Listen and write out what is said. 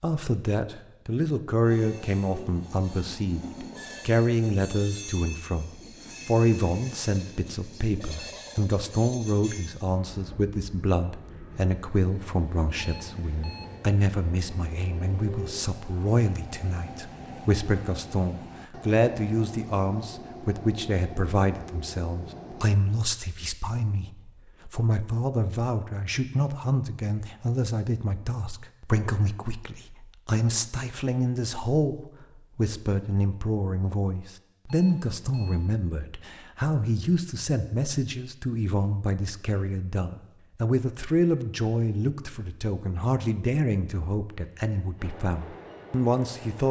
After that, the little courier came often unperceived, carrying letters to and fro, for Yvonne sent bits of paper, and Gaston wrote his answers with his blood and a quill from Blanchette's wing. "I never miss my aim, and we will sup royally tonight," whispered Gaston, glad to use the arms with which they had provided themselves. "I am lost if he spy me, for my father vowed I should not hunt again unless I did my task. Sprinkle me quickly, I am stifling in this hole," whispered an imploring voice. Then Gaston remembered how he used to send messages to Yvonne by this carrier dove, and with a thrill of joy looked for the token, hardly daring to hope that any would be found. And once he thought